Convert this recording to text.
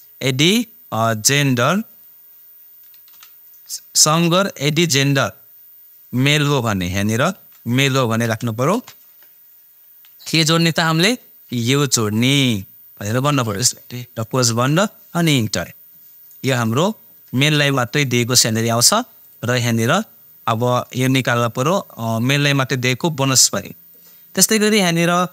AD gender सङ्गर AD gender mail हो भने यहाँनिर मेल हो भने राख्नु पर्यो के जोड्ने त हामीले यो जोड्ने भनेर भन्न पर्यो टपोज बन्द अनि इन्टर यो हाम्रो मेललाई मात्रै दिएको स्यालेरी आउँछ र यहाँनिर अब यो निकाल्न पर्यो मेललाई मात्रै दिएको बोनस पनि त्यस्तै गरी यहाँनिर